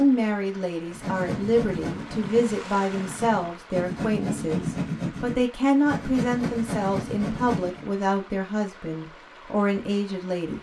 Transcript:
Married ladies are at liberty to visit by themselves their acquaintances, but they cannot present themselves in public without their husband or an aged lady.